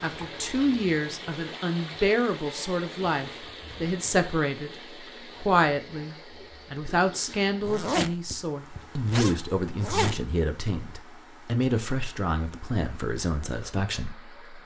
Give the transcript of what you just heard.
After 2 years of an unbearable sort of life, they had separated, quietly, and without scandal of any sort. He mused over the information he had obtained, and made a fresh drawing of the plan for his own satisfaction.